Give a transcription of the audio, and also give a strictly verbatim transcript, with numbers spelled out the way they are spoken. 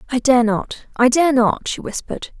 I dare not, I dare not, she whispered.